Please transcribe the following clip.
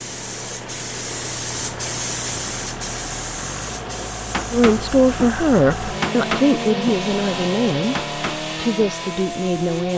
Were in store for her, not faintly he of another man. To this the Duke made no answer.